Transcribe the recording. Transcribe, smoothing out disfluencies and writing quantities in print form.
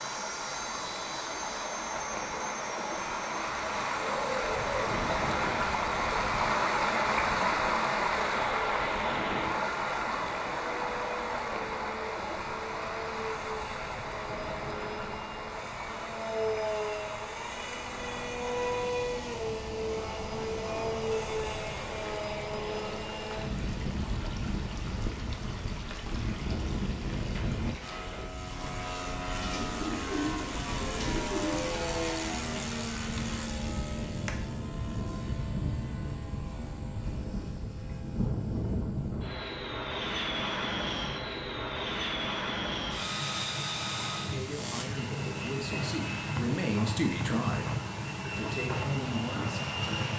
Iron Bolt with succeed remains to be tried. To take any more risk